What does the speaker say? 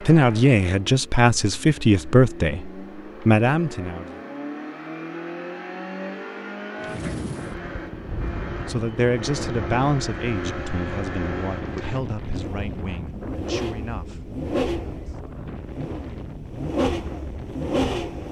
Thénardier had just passed his 50th birthday. Madame Thénardier, so that there existed a balance of age between husband and wife. Held up his right wing, and sure enough,